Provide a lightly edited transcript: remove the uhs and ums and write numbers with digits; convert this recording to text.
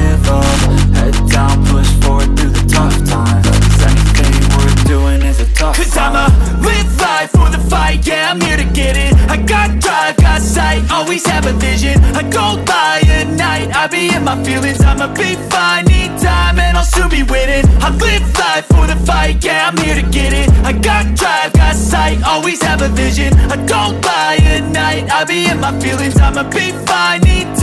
give up. Head down, push forward through the tough times, 'cause anything worth doing is a tough time. 'Cause I'ma live life for the fight, yeah, I'm here to get it. I got drive, got sight, always have a vision. I don't lie at night, I be in my feelings. I'ma be fine, need time, and I'll soon be winning. I live life for the fight, yeah, I'm here to get it. I got drive, got sight, always have a vision. I don't lie at night, I be in my feelings. I'ma be fine, need time.